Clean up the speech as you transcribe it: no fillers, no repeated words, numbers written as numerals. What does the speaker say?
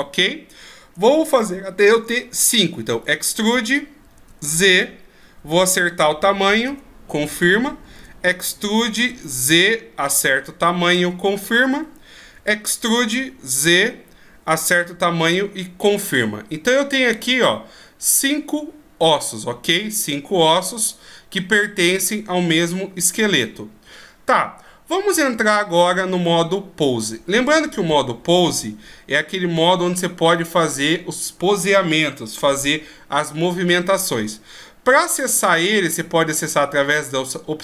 ok? Vou fazer até eu ter 5. Então, extrude Z, vou acertar o tamanho, confirma. Extrude Z, acerta o tamanho, confirma. Extrude Z, acerta o tamanho e confirma. Então, eu tenho aqui, ó, 5 ossos, ok? 5 ossos que pertencem ao mesmo esqueleto. Tá. Vamos entrar agora no modo Pose. Lembrando que o modo Pose é aquele modo onde você pode fazer os poseamentos, fazer as movimentações. Para acessar ele, você pode acessar através da opção